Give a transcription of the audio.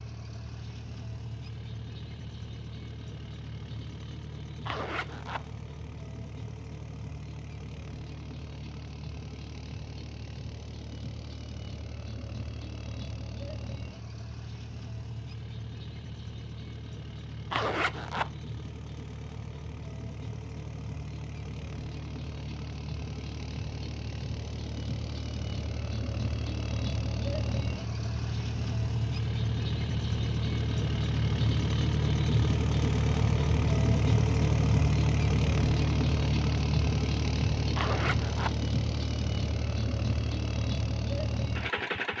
(no speech)